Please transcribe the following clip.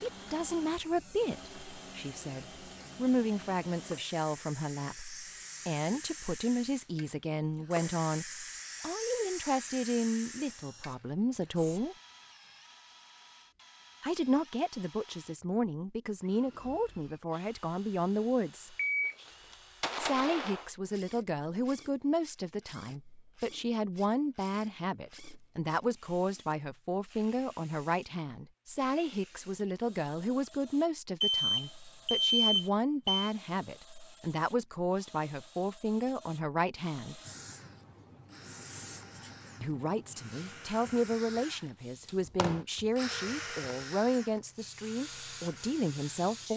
"It doesn't matter a bit," she said, removing fragments of shell from her lap, and to put him at his ease again, went on, "Are you interested in little problems at all?" "I did not get to the butcher's this morning because Nina called me before I had gone beyond the woods." Sally Hicks was a little girl who was good most of the time, but she had one bad habit, and that was caused by her forefinger on her right hand. Sally Hicks was a little girl who was good most of the time, but she had one bad habit, and that was caused by her forefinger on her right hand. Who writes to me tells me of a relation of his who has been shearing sheep or rowing against the stream or dealing himself